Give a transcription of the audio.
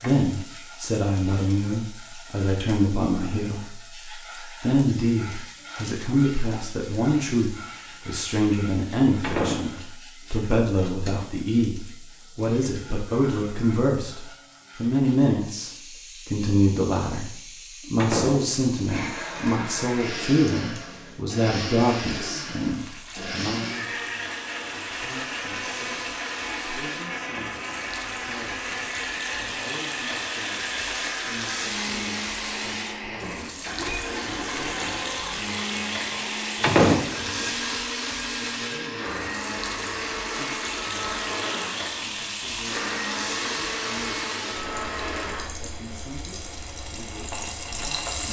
"Then," said I, not a man, as I turned upon my heel—"then, indeed, has it come to pass that one truth is stranger than any fiction; for Bedloe without the e, what is it but Oglethorpe conversed? For many minutes," continued the latter, "my sole sentiment, my sole feeling, was that of darkness, and my...